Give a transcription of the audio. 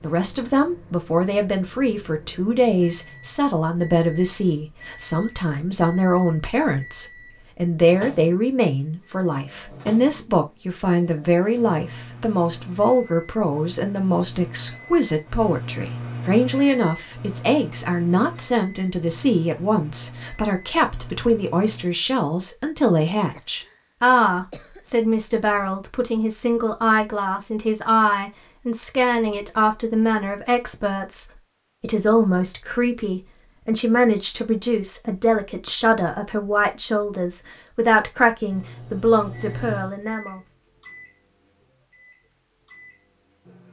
The rest of them, before they have been free for 2 days, settle on the bed of the sea, sometimes on their own parents, and there they remain for life. In this book you find the very life, the most vulgar prose, and the most exquisite poetry. Strangely enough, its eggs are not sent into the sea at once, but are kept between the oyster's shells until they hatch. Ah, said Mr. Barold, putting his single eyeglass into his eye and scanning it after the manner of experts. It is almost creepy, and she managed to produce a delicate shudder of her white shoulders without cracking the Blanc de Pearl enamel.